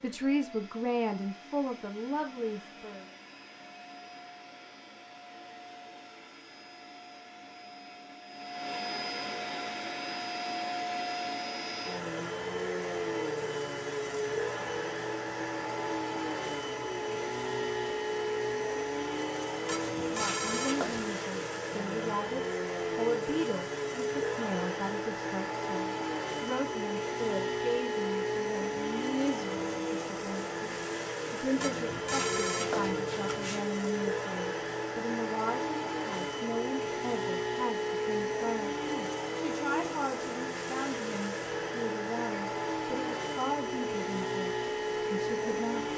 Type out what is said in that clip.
The trees were grand and full of the loveliest birds. There were beetles, stupid snails out of the dark stone. Rosamund stood gazing after them in miserable disappointment. The princess expected to find herself again in the Northland, but in the wise old house no one ever had the same smile as he. She tried hard to reach down to him through the water, but it was far deeper than her, and she could not.